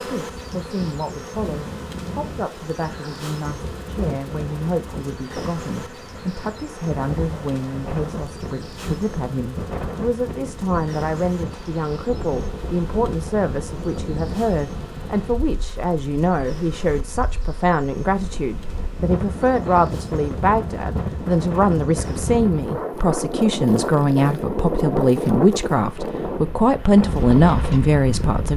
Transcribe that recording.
was seeing what would follow, hopped up to the back of his pneumatic chair where he hoped he would be forgotten, and tucked his head under his wing in case Osterbridge should look at him. It was at this time that I rendered to the young cripple the important service of which you have heard, and for which, as you know, he showed such profound ingratitude that he preferred rather to leave Baghdad than to run the risk of seeing me. Prosecutions growing out of a popular belief in witchcraft were quite plentiful enough in various parts of